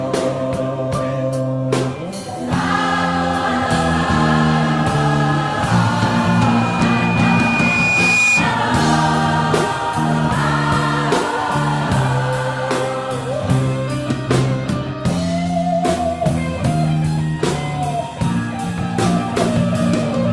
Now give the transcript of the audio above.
(no speech)